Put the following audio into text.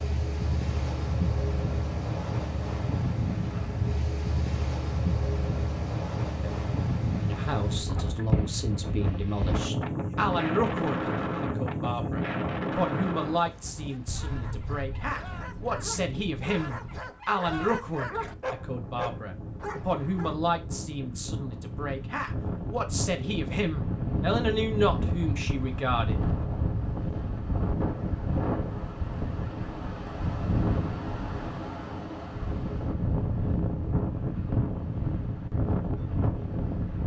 The house, that has long since been demolished. Alan Rookwood, echoed Barbara, upon whom a light seemed suddenly to break. What said he of him? Alan Rookwood, echoed Barbara, upon whom a light seemed suddenly to break. What said he of him? Eleanor knew not whom she regarded.